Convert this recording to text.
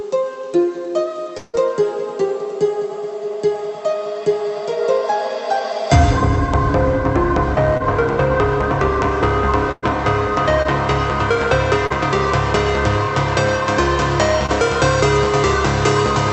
(no speech)